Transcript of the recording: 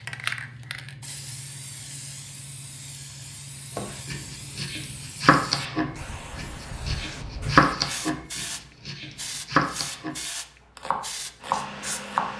(no speech)